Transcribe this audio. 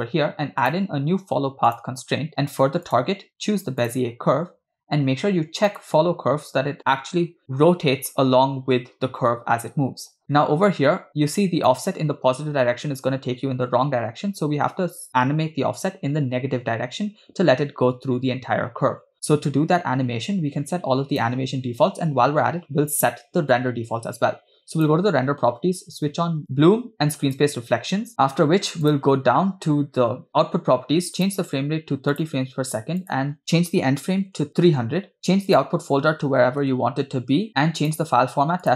here and add in a new follow path constraint, and for the target, choose the Bezier curve and make sure you check follow curve so that it actually rotates along with the curve as it moves. Now over here, you see the offset in the positive direction is going to take you in the wrong direction. So we have to animate the offset in the negative direction to let it go through the entire curve. So to do that animation, we can set all of the animation defaults, and while we're at it, we'll set the render defaults as well. So we'll go to the render properties, switch on bloom and screen space reflections, after which we'll go down to the output properties, change the frame rate to 30 frames per second and change the end frame to 300, change the output folder to wherever you want it to be, and change the file format to